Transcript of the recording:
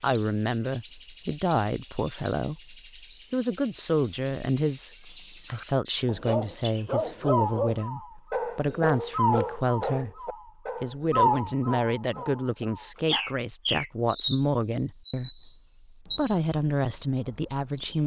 I remember. He died, poor fellow. He was a good soldier, and his... I felt she was going to say his fool of a widow, but a glance from me quelled her. His widow went and married that good-looking scapegrace Jack Watts Morgan. But I had underestimated the average human